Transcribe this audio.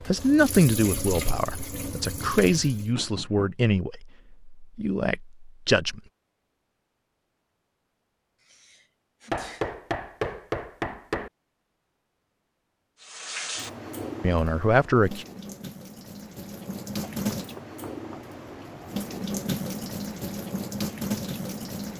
has nothing to do with willpower. That's a crazy, useless word anyway. You lack judgment. The owner, who after a...